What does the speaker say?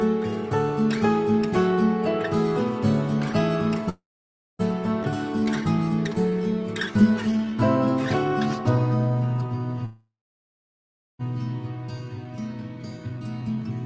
(no speech)